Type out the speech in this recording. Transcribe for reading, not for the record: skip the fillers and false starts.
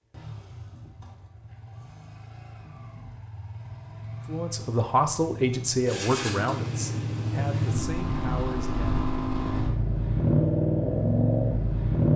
Influence of the hostile agency at work around us have the same power as the enemy.